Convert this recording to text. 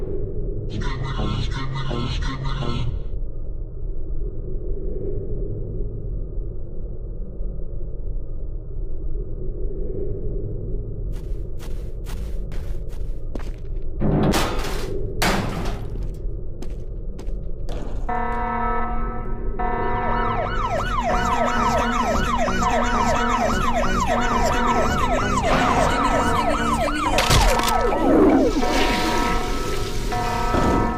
(no speech)